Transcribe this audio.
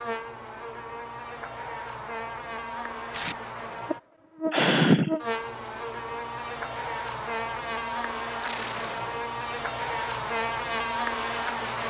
(no speech)